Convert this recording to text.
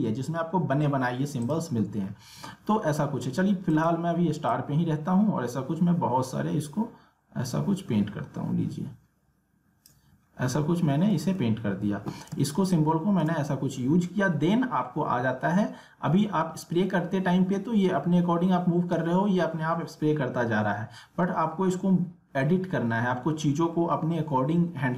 है जिसमें आपको बने बनाए ये सिंबल्स मिलते हैं। तो ऐसा कुछ है। चलिए फिलहाल मैं अभी स्टार पे ही रहता हूँ और ऐसा कुछ मैं बहुत सारे इसको ऐसा कुछ पेंट करता हूँ। लीजिए ऐसा कुछ मैंने इसे पेंट कर दिया, इसको सिंबल को मैंने ऐसा कुछ यूज किया, देन आपको आ जाता है। अभी आप स्प्रे करते टाइम पे तो ये अपने अकॉर्डिंग आप मूव कर रहे हो, ये अपने आप स्प्रे करता जा रहा है, बट आपको इसको एडिट करना है, आपको चीज़ों को अपने अकॉर्डिंग हैंडल